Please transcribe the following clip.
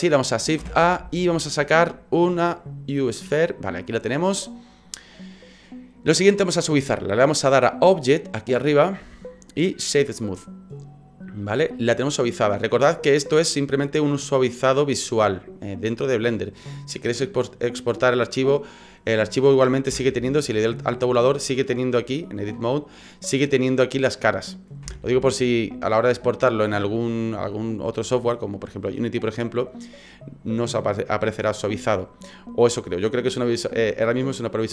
Sí, damos a Shift A y vamos a sacar una U-Sphere. Vale, aquí la tenemos. Lo siguiente, vamos a suavizarla. Le vamos a dar a Object, aquí arriba, y Shade Smooth. Vale, la tenemos suavizada. Recordad que esto es simplemente un suavizado visual dentro de Blender. Si queréis exportar el archivo igualmente sigue teniendo, si le doy al tabulador, sigue teniendo aquí, en Edit Mode, sigue teniendo aquí las caras. Lo digo por si a la hora de exportarlo en algún otro software, como por ejemplo Unity, por ejemplo, no os aparecerá suavizado. O eso creo. Yo creo que es ahora mismo es una